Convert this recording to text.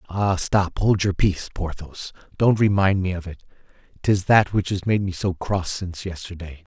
"Ah, stop, hold your peace, Porthos. Don't remind me of it. 'Tis that which has made me so cross since yesterday."